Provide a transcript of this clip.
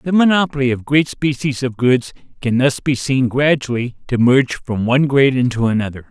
The monopoly of great species of goods can thus be seen gradually to merge from one grade into another.